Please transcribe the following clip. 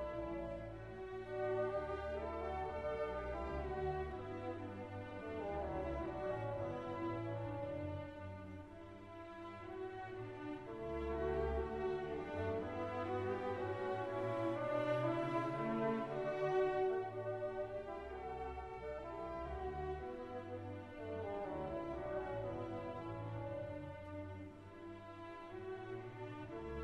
(no speech)